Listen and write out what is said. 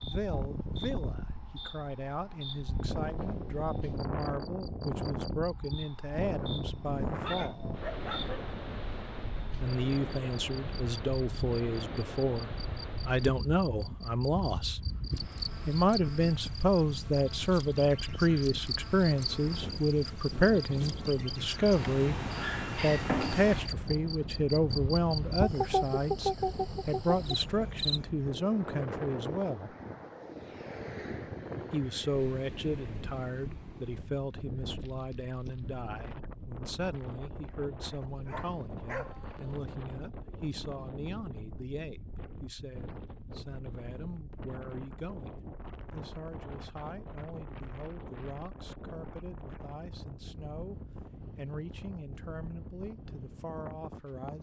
Villa!" he cried out in his excitement, dropping the marble, which was broken into atoms by the fall. And the youth answered as dolefully as before, "I don't know. I'm lost." It might have been supposed that Servadac's previous experiences would have prepared him for the discovery that the catastrophe which had overwhelmed other sites had brought destruction to his own country as well. He was so wretched and tired that he felt he must lie down and die, when suddenly he heard someone calling him, and looking up he saw Neeanee the ape, who said, "Son of Adam, where are you going?" This arduous height, only to behold the rocks carpeted with ice and snow, and reaching interminably to the far off horizon.